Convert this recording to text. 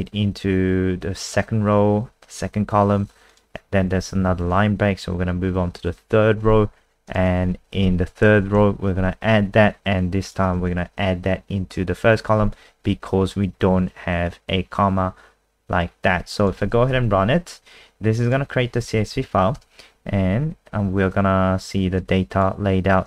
into the second row, second column, and then there's another line break, so we're going to move on to the third row, and in the third row we're going to add that, and this time we're going to add that into the first column because we don't have a comma like that. So if I go ahead and run it, this is going to create the CSV file, and we're gonna see the data laid out